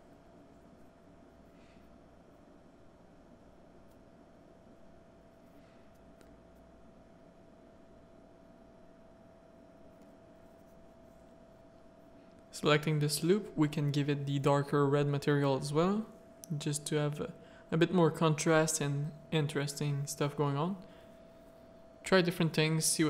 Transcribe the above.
Selecting this loop, we can give it the darker red material as well, just to have a bit more contrast and interesting stuff going on. Try different things, see